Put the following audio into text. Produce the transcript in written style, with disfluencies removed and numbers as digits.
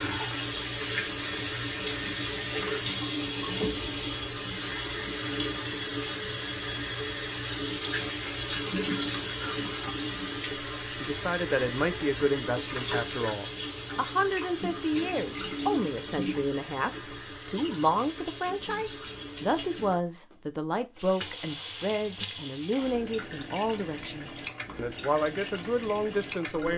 She decided that it might be a good investment after all. 150 years, only a century and a half. Too long for the franchise? Thus it was that the light broke and spread and illuminated in all directions. While I get a good long distance away